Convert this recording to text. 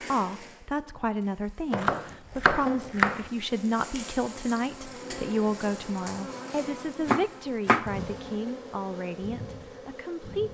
"Ah, that's quite another thing. But promise me, if you should not be killed tonight, that you will go tomorrow." "Why, this is a victory!" cried the king, all radiant. "A complete